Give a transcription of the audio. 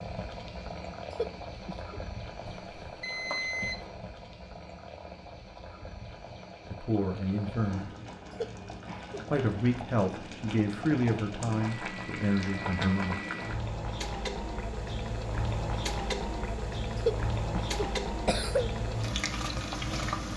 The poor and the infirm. Despite of weak health, she gave freely of her time, her energy, and her money.